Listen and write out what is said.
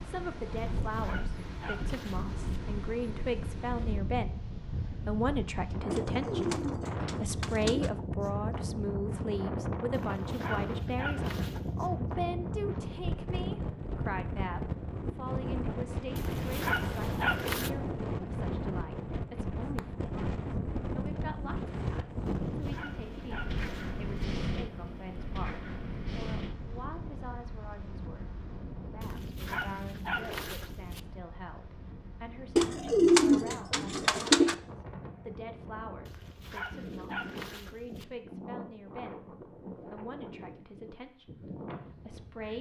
Some of the dead flowers, bits of moss, and green twigs fell near Ben, and one attracted his attention. A spray of broad, smooth leaves with a bunch of whitish berries on them. "Oh, Ben, do take me!" cried Bab, falling into a state of great excitement at the of such delight. "It's only for the and we've got lots of time, so we can take it easy." It was a mistake on Ben's part, for while his eyes were on his work, Bab was devouring the grip which Sam still held, and her senses were aroused by the dead flowers, bits of moss, and green twigs fell near Ben, and one attracted his attention. A spray